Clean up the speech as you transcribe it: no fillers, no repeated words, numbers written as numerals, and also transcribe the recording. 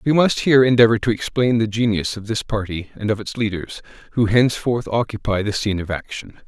We must here endeavour to explain the genius of this party and of its leaders, who henceforth occupy the scene of action.